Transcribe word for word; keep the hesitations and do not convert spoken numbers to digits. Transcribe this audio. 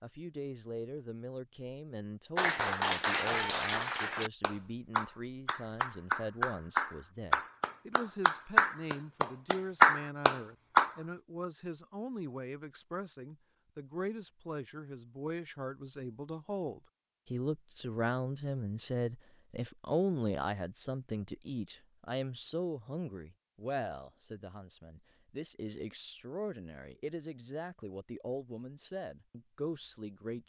A few days later, the miller came and told him that the old ass, which was to be beaten three times and fed once, was dead. It was his pet name for the dearest man on earth, and it was his only way of expressing the greatest pleasure his boyish heart was able to hold. He looked around him and said, "If only I had something to eat. I am so hungry." "Well," said the huntsman, "this is extraordinary. It is exactly what the old woman said. A ghostly great